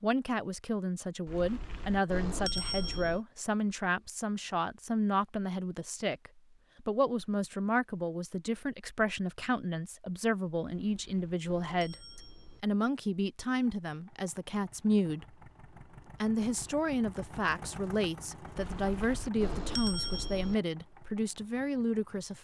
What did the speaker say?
One cat was killed in such a wood, another in such a hedgerow, some entrapped, some shot, some knocked on the head with a stick. But what was most remarkable was the different expression of countenance observable in each individual head. And a monkey beat time to them as the cats mewed. And the historian of the facts relates that the diversity of the tones which they emitted produced a very ludicrous effect.